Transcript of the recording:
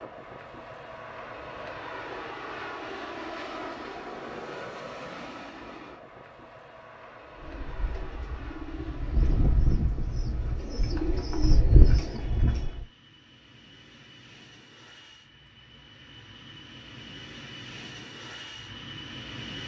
(no speech)